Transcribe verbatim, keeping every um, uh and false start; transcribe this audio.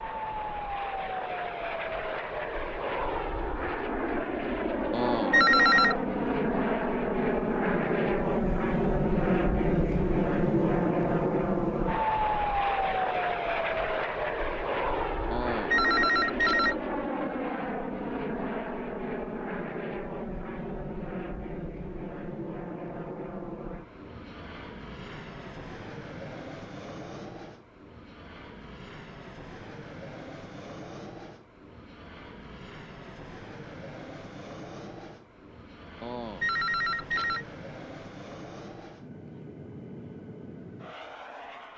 Hmm. Hmm. Hmm.